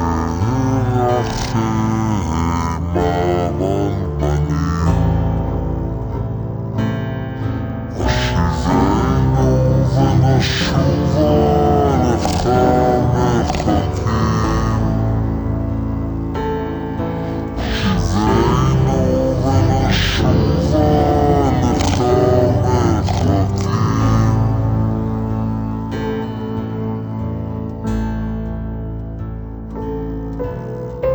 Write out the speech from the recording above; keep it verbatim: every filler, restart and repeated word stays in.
(no speech)